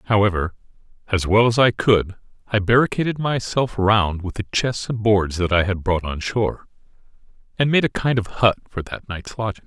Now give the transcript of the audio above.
However, as well as I could, I barricaded myself round with the chests and boards that I had brought on shore, and made a kind of hut for that night's lodging.